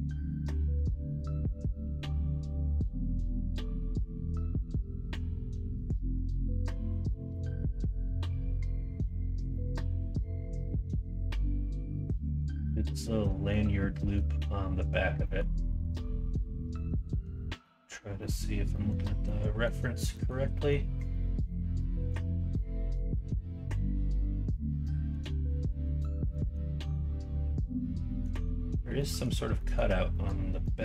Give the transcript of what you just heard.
It's a lanyard loop on the back of it. Try to see if I'm looking at the reference correctly. There is some sort of cutout on the back.